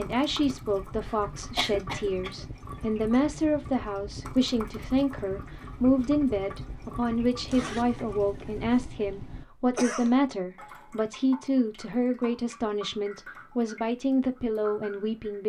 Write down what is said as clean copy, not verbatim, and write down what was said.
And as she spoke, the fox shed tears. And the master of the house, wishing to thank her, moved in bed, upon which his wife awoke and asked him what was the matter. But he too, to her great astonishment, was biting the pillow and weeping